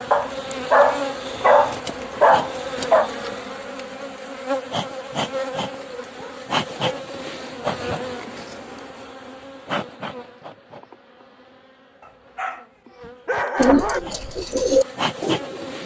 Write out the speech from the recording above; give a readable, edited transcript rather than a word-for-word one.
(no speech)